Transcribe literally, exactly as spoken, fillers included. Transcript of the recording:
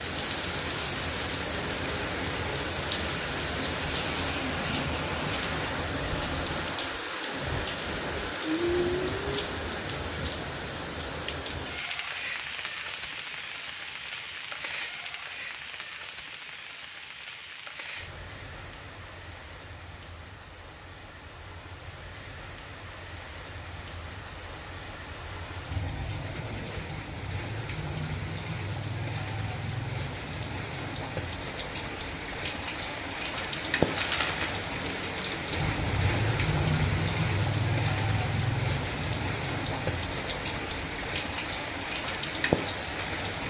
(no speech)